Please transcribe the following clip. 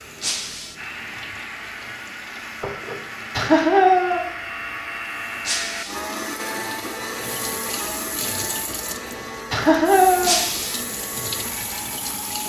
(no speech)